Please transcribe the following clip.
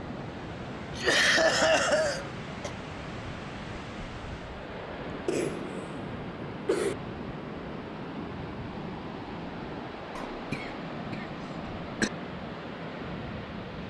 (no speech)